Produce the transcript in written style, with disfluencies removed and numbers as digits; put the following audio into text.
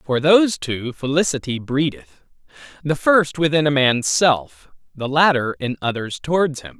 For those two felicity breedeth, the first within a man's self, the latter in others towards him.